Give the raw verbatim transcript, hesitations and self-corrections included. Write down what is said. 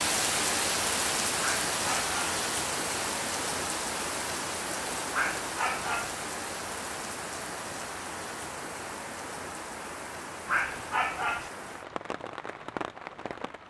(no speech)